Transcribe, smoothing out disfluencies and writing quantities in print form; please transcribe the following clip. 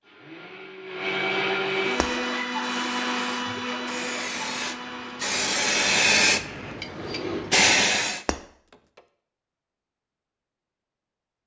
(no speech)